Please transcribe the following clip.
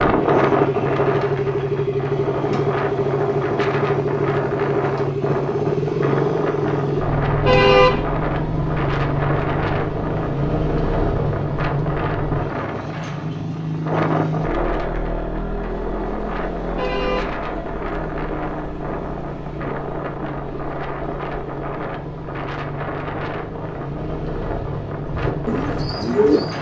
(no speech)